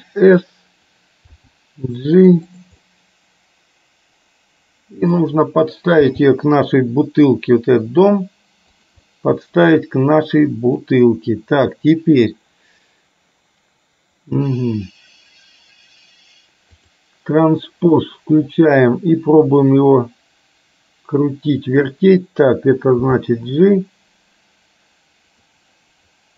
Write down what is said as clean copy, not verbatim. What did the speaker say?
SG. И нужно подставить ее к нашей бутылке. Вот этот дом подставить к нашей бутылке. Так, теперь. Транспоз включаем и пробуем его крутить, вертеть. Так, это значит G.